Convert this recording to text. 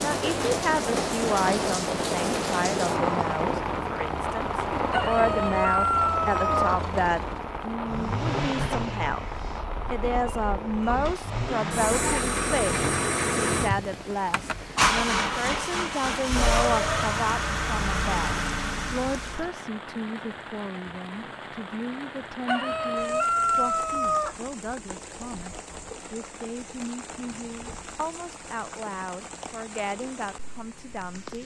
Now, if you have a few eyes on the same side of the mouse, for instance, or the mouse at the top, that would be some help. It is a most provoking thing, he said at last, when a person doesn't know a cravat from a bag. Lord Percy to the quarry went, to view the tender deer, quoth he, Will Douglas promised, this day to meet me here. Almost out loud, forgetting that Humpty Dumpty